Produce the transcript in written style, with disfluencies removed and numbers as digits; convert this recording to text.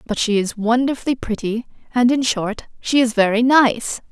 but she is wonderfully pretty, and in short, she is very nice.